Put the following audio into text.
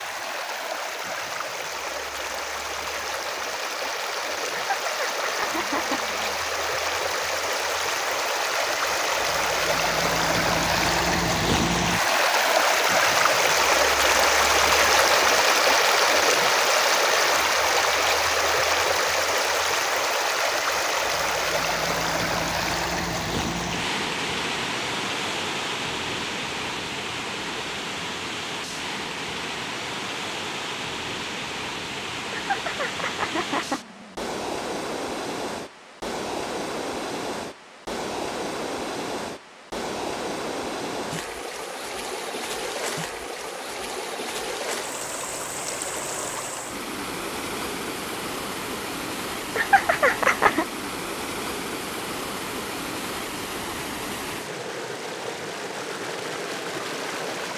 (no speech)